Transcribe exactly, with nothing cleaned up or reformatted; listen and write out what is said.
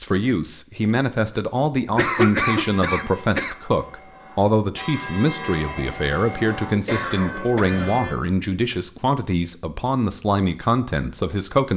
For use he manifested all the ostentation of a professed cook, although the chief mystery of the affair appeared to consist in pouring water in judicious quantities upon the slimy contents of his cocoa.